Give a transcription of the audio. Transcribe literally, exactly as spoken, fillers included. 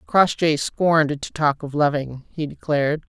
Crossjay scorned to talk of loving, he declared.